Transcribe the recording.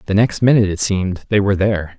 The next minute, it seemed, they were there.